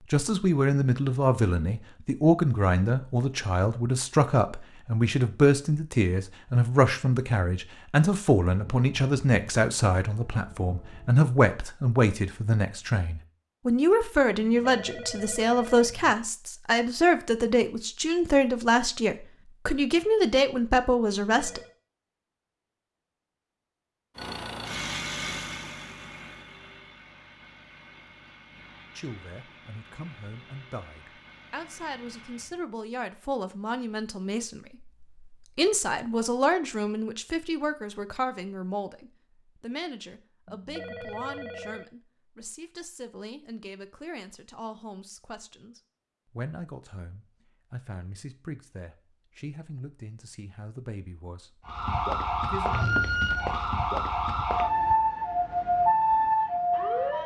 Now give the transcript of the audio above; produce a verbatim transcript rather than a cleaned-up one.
Just as we were in the middle of our villainy, the organ grinder or the child would have struck up, and we should have burst into tears and have rushed from the carriage, and have fallen upon each other's necks outside on the platform, and have wept and waited for the next train. When you referred in your ledger to the sale of those casts, I observed that the date was June third of last year. Could you give me the date when Beppo was arrested? Chill there, and had come home and died. Outside was a considerable yard full of monumental masonry. Inside was a large room in which fifty workers were carving or molding. The manager, a big blonde German, received us civilly and gave a clear answer to all Holmes' questions. When I got home, I found Missus Briggs there, she having looked in to see how the baby was.